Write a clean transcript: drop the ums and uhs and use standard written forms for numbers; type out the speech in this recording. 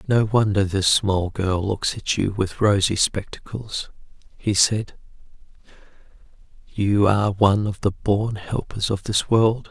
"No wonder this small girl looks at you with rosy spectacles," he said. "You are one of the born helpers of this world.